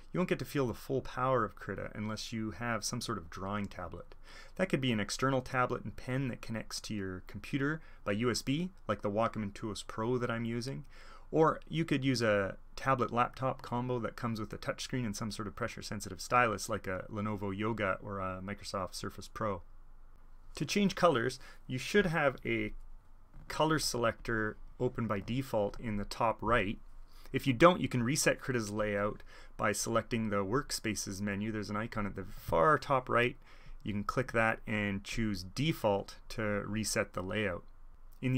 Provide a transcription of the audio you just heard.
You won't get to feel the full power of Krita unless you have some sort of drawing tablet. That could be an external tablet and pen that connects to your computer by USB, like the Wacom Intuos Pro that I'm using. Or you could use a tablet-laptop combo that comes with a touchscreen and some sort of pressure-sensitive stylus like a Lenovo Yoga or a Microsoft Surface Pro. To change colors, you should have a color selector open by default in the top right. If you don't, you can reset Krita's layout by selecting the Workspaces menu. There's an icon at the far top right. You can click that and choose Default to reset the layout.